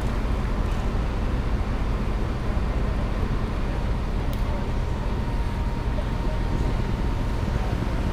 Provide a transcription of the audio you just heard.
(no speech)